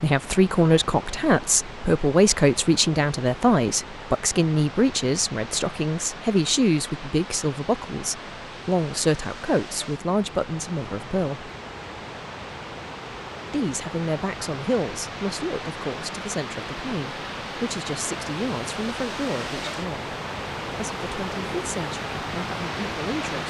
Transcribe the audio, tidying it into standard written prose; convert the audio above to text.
They have three-cornered cocked hats, purple waistcoats reaching down to their thighs, buckskin knee breeches, red stockings, heavy shoes with big silver buckles, long surtout coats with large buttons and mother of pearl. These, having their backs on hills, must look, of course, to the centre of the plain, which is just 60 yards from the front door of each dwelling. As of the 25th century, they have an equal interest